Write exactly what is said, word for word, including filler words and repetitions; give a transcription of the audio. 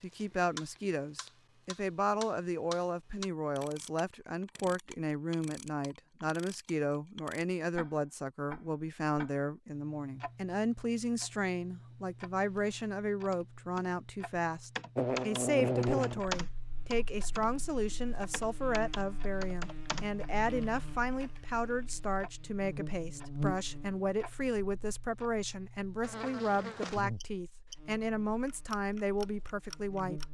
to keep out mosquitoes. If a bottle of the oil of pennyroyal is left uncorked in a room at night, not a mosquito nor any other bloodsucker will be found there in the morning. An unpleasing strain, like the vibration of a rope drawn out too fast. A safe depilatory. Take a strong solution of sulphuret of barium and add enough finely powdered starch to make a paste. Brush and wet it freely with this preparation and briskly rub the black teeth, and in a moment's time they will be perfectly white.